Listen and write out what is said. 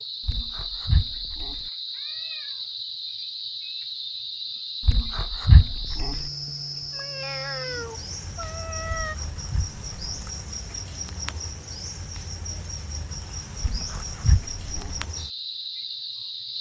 (no speech)